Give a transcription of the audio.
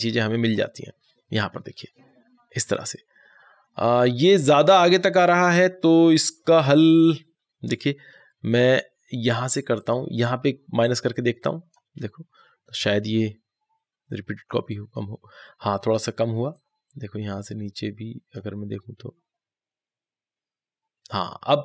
चीज़ें हमें मिल जाती हैं। यहाँ पर देखिए इस तरह से ये ज़्यादा आगे तक आ रहा है, तो इसका हल देखिए मैं यहाँ से करता हूँ, यहाँ पे माइनस करके देखता हूँ। देखो तो शायद ये रिपीटेड कॉपी हो, कम हो, हाँ थोड़ा सा कम हुआ। देखो यहाँ से नीचे भी अगर मैं देखूँ तो हाँ अब